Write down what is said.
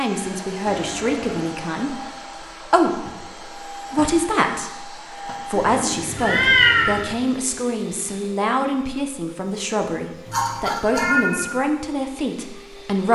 Since we heard a shriek of any kind. Oh, what is that? For as she spoke, there came a scream so loud and piercing from the shrubbery that both women sprang to their feet and